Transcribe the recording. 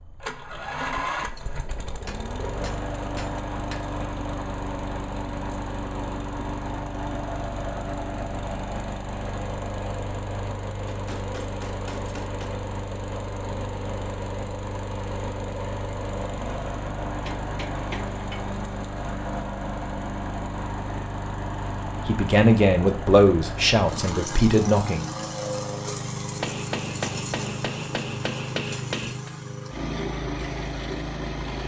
He began again with blows, shouts, and repeated knocking.